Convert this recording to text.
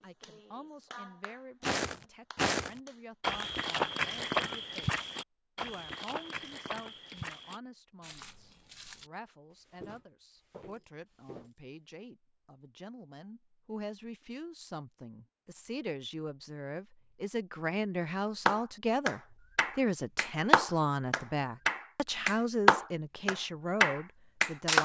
I can almost invariably detect the trend of your thoughts by the glance of your face. You are home to yourself in your honest moments, Raffles at others. Portrait on page 8 of a gentleman who has refused something. The Cedars, you observe, is a grander house altogether. There is a tennis lawn at the back. Such houses in Acacia Road, the